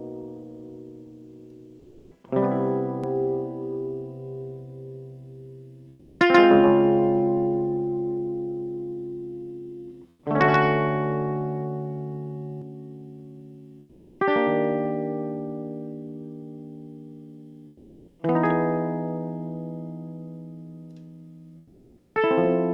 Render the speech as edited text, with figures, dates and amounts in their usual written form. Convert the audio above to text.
(no speech)